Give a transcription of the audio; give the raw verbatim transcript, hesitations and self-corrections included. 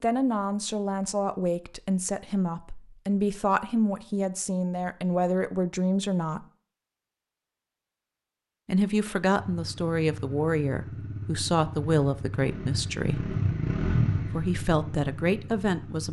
Then anon Sir Launcelot waked, and set him up, and bethought him what he had seen there, and whether it were dreams or not. And have you forgotten the story of the warrior who sought the will of the great mystery? For he felt that a great event was